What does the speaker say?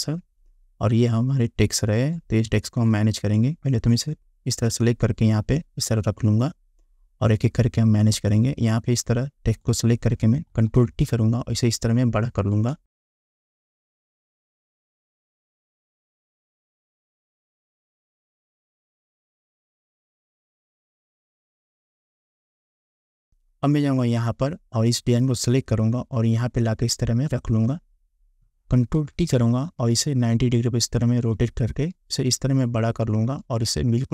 Sir, और ये हमारे टेक्स्ट रहे, तो इस टेक्स्ट को हम मैनेज करेंगे। पहले तो मैं इसे इस तरह सेलेक्ट करके यहाँ पे इस तरह रख लूँगा और एक एक करके हम मैनेज करेंगे। यहाँ पे इस तरह टेक्स्ट को सिलेक्ट करके मैं Ctrl+T करूँगा और इसे इस तरह मैं बड़ा कर लूँगा। अब मैं जाऊँगा यहाँ पर और इस डिज़ाइन को सिलेक्ट करूँगा और यहाँ पे लाकर इस तरह मैं रख लूँगा। Ctrl+T करूँगा और इसे 90 डिग्री पर इस तरह में रोटेट करके इसे इस तरह में बड़ा कर लूँगा और इसे बिल्कुल